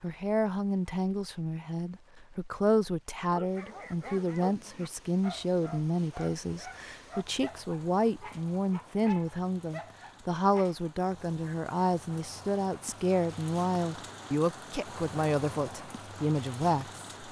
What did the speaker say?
Her hair hung in tangles from her head. Her clothes were tattered, and through the rents her skin showed in many places. Her cheeks were white and worn thin with hunger. The hollows were dark under her eyes, and they stood out scared and wild. You will kick with my other foot, the image of wax.